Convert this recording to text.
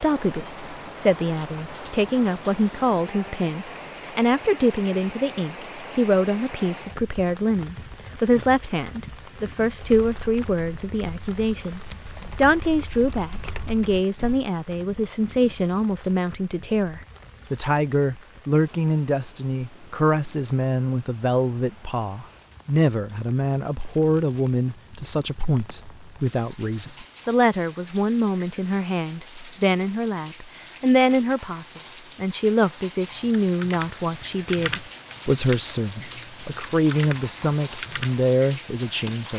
"Thalcube," said the Abbé, taking up what he called his pen, and after dipping it into the ink, he wrote on a piece of prepared linen, with his left hand, the first 2 or 3 words of the accusation. Dantès drew back and gazed on the Abbé with a sensation almost amounting to terror. "The tiger, lurking in destiny, caresses man with a velvet paw. Never had a man abhorred a woman to such a point without reason." The letter was one moment in her hand, then in her lap, and then in her pocket, and she looked as if she knew not what she did. "Was her servant, a craving of the stomach, and there is a chain for